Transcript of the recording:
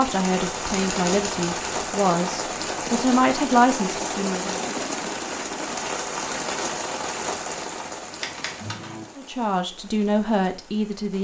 I heard of claiming my liberty was, that I might have license to see my charged to do no hurt either to the